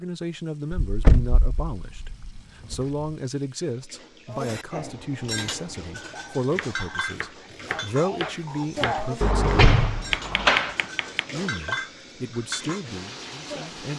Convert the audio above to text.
organization of the members be not abolished, so long as it exists by a constitutional necessity for local purposes, though it should be in perfect state. Namely, it would still be and